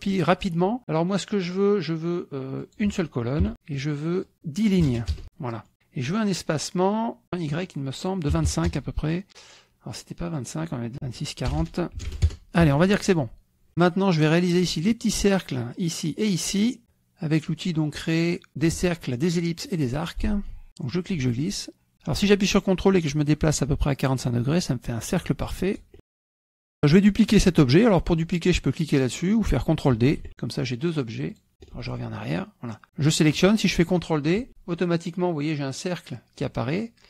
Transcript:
Puis rapidement, alors moi ce que je veux une seule colonne et je veux 10 lignes. Voilà. Et je veux un espacement, un Y il me semble, de 25 à peu près. Alors c'était pas 25, on va mettre 26, 40. Allez, on va dire que c'est bon. Maintenant je vais réaliser ici les petits cercles, ici et ici, avec l'outil donc créer des cercles, des ellipses et des arcs. Donc je clique, je glisse. Alors si j'appuie sur CTRL et que je me déplace à peu près à 45 degrés, ça me fait un cercle parfait. Je vais dupliquer cet objet. Alors pour dupliquer, je peux cliquer là-dessus ou faire CTRL D. Comme ça, j'ai deux objets. Alors je reviens en arrière. Voilà. Je sélectionne. Si je fais CTRL D, automatiquement, vous voyez, j'ai un cercle qui apparaît.